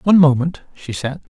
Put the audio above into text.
"One moment," she said.